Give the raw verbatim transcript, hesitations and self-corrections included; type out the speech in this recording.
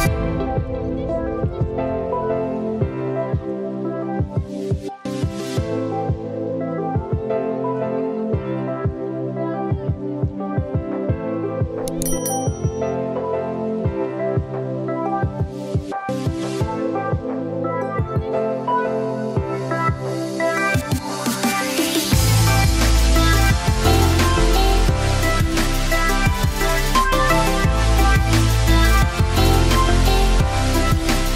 (no speech)